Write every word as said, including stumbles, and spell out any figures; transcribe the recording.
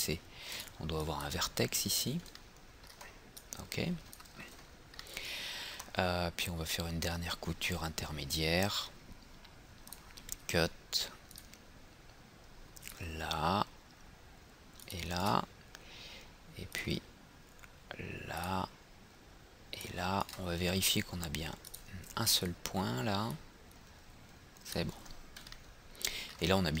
c'est, on doit avoir un vertex ici. Ok. Euh, puis on va faire une dernière couture intermédiaire. Cut. Là. Et là. Et puis là. Et là, on va vérifier qu'on a bien un seul point là. C'est bon. Et là on a bien